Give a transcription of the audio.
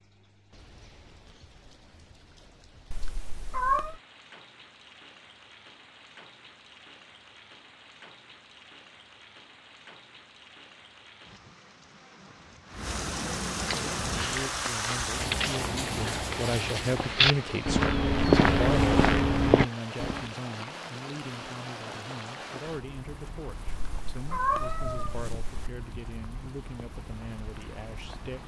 What I shall have to communicate, sir. Leaning on Jackson's arm and leading Tommy by the hand, had already entered the porch. Soon, as Mrs. Bartle prepared to get in, looking up at the man with the ash stick,